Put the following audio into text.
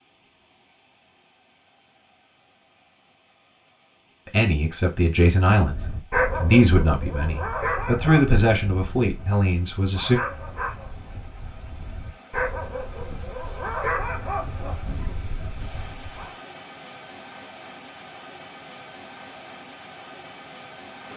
Any except the adjacent islands. These would not be many, but through the possession of a fleet, Hellenes was assumed.